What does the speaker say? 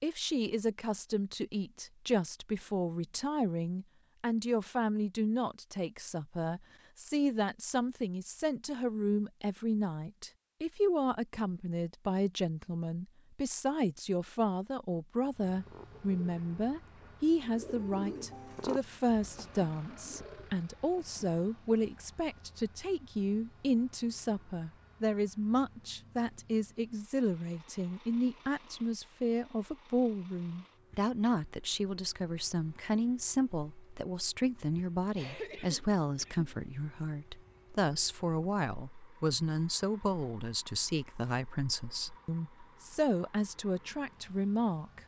If she is accustomed to eat just before retiring, and your family do not take supper, see that something is sent to her room every night. If you are accompanied by a gentleman besides your father or brother, remember he has the right to the first dance, and also will expect to take you into supper. There is much that is exhilarating in the atmosphere of a ballroom. Doubt not that she will discover some cunning simple that will strengthen your body, as well as comfort your heart. Thus, for a while, was none so bold as to seek the high princess, so as to attract remark